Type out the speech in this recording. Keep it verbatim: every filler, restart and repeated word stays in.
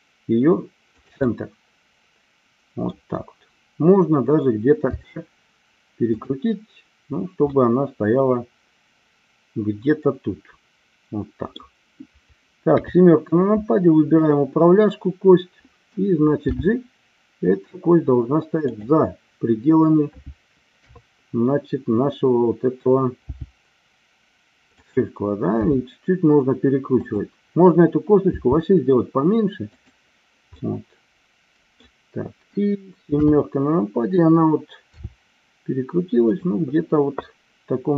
ее центр. Вот так вот. Можно даже где-то перекрутить, ну, чтобы она стояла где-то тут. Вот так. Так, семерка на нападе. Выбираем управляшку кость. И значит G. Эта кость должна стоять за пределами, значит, нашего вот этого циркла, да, и чуть-чуть можно перекручивать. Можно эту косточку вообще сделать поменьше. Вот. Так, и семерка на нападе, она вот перекрутилась, ну, где-то вот в таком